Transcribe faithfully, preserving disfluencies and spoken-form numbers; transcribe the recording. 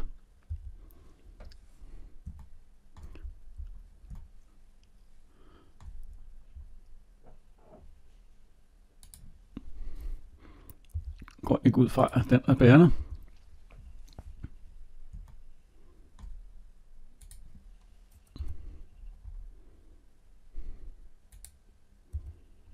Går ikke ud fra, at den er bærende.